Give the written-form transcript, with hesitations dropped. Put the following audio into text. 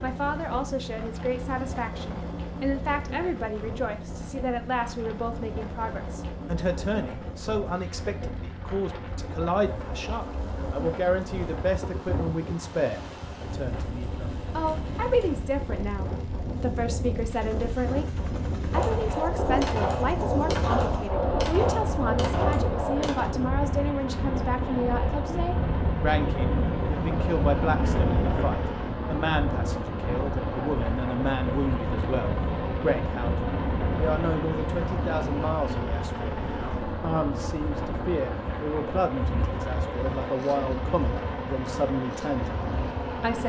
My father also showed his great satisfaction, and in fact everybody rejoiced to see that at last we were both making progress. And her turning so unexpectedly caused me to collide with the shark. I will guarantee you the best equipment we can spare. I turned to Nico. Oh, everything's different now, the first speaker said indifferently. Everything's more expensive, life is more complicated. Will you tell Swan Miss Paget will see him about tomorrow's dinner when she comes back from the yacht club today? Rankin had been killed by Blackstone in the fight. A man passenger killed, a woman, and a man wounded as well. Greg Howden. We are no more than 20,000 miles from the asteroid now. Arms seems to fear we will plunge into this asteroid like a wild comet, then suddenly tangent. I said